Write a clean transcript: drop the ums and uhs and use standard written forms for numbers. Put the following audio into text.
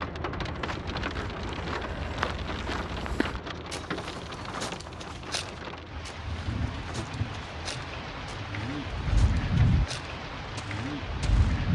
(no speech)